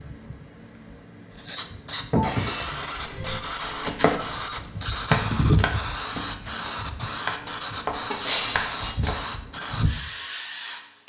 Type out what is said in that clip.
(no speech)